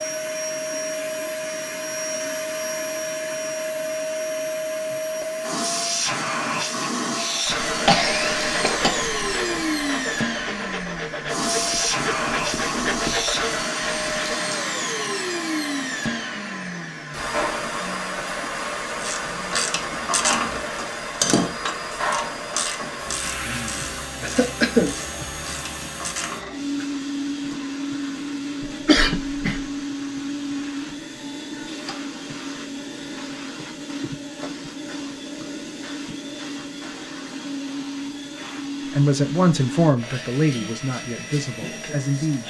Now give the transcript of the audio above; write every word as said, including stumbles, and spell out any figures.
And was at once informed that the lady was not yet visible, as indeed